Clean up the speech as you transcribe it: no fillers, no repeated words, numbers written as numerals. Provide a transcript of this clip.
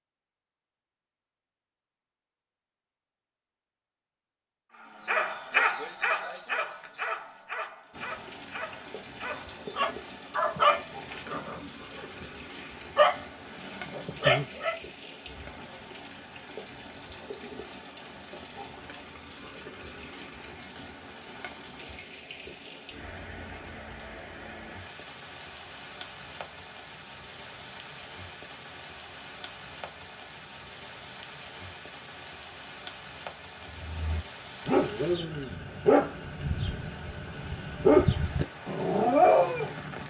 (no speech)